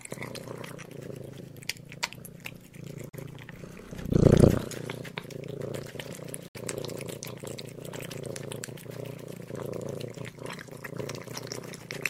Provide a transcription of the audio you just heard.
(no speech)